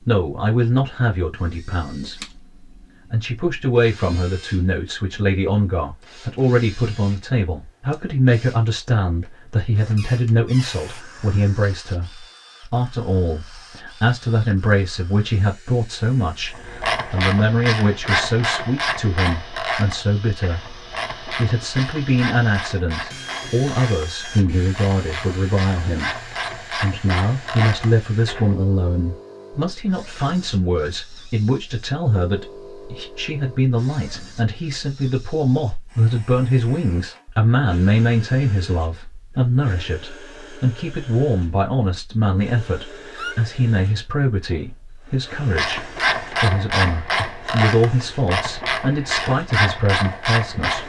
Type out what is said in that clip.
"No, I will not have your £20." And she pushed away from her the 2 notes which Lady Ongar had already put upon the table. How could he make her understand that he had intended no insult when he embraced her? After all, as to that embrace of which he had thought so much, and the memory of which was so sweet to him and so bitter, it had simply been an accident. All others whom he regarded would revile him, and now he must live with this woman alone. Must he not find some words in which to tell her that she had been the light, and he simply the poor moth that had burnt his wings? A man may maintain his love, and nourish it, and keep it warm by honest manly effort, as he may his probity, his courage, or his honour, with all his faults, and in spite of his present falseness.